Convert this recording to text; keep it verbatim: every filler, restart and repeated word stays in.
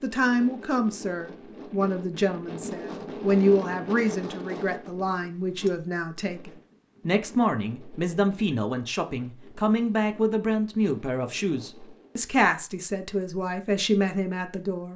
"The time will come, sir," one of the gentlemen said, "when you will have reason to regret the line which you have now taken." Next morning Miss Damfino went shopping, coming back with a brand new pair of shoes. "Miss Casti," he said to his wife, as she met him at the door.